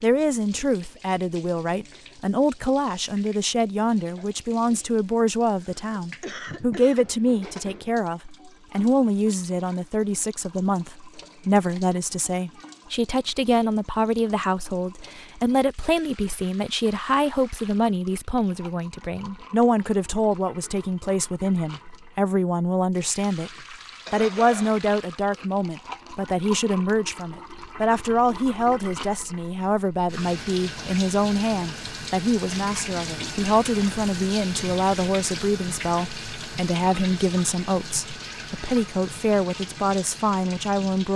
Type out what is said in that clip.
There is, in truth, added the wheelwright, an old calash under the shed yonder which belongs to a bourgeois of the town, who gave it to me to take care of, and who only uses it on the 36th of the month. Never, that is to say. She touched again on the poverty of the household, and let it plainly be seen that she had high hopes of the money these poems were going to bring. No one could have told what was taking place within him. Everyone will understand it. That it was no doubt a dark moment, but that he should emerge from it. But after all, he held his destiny, however bad it might be, in his own hand, that he was master of it. He halted in front of the inn to allow the horse a breathing spell, and to have him given some oats. A petticoat fair with its bodice fine, which I will embroider